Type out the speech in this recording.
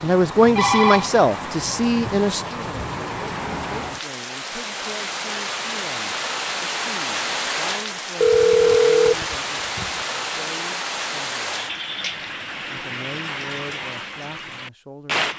And I was going to see myself, to see in a storm, with a merry word or a clap on the shoulder.